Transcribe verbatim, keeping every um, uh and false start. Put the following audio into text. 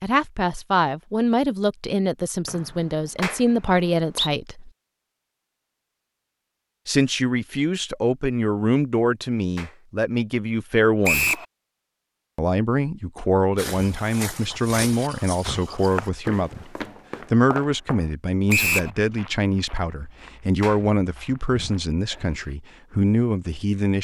At half past five, one might have looked in at the Simpsons windows and seen the party at its height. Since you refused to open your room door to me, let me give you fair warning. The library, you quarreled at one time with Mister Langmore and also quarreled with your mother. The murder was committed by means of that deadly Chinese powder, and you are one of the few persons in this country who knew of the heathenish